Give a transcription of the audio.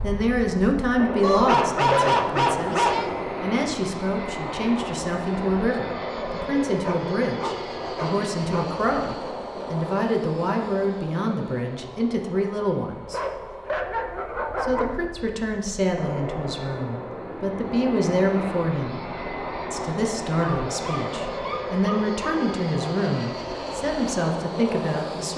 "Then there is no time to be lost," answered the princess. And as she spoke, she changed herself into a river, the prince into a bridge, the horse into a crow, and divided the wide road beyond the bridge into 3 little ones. So the prince returned sadly into his room, but the bee was there before him. To this startling speech, and then returning to his room, set himself to think about the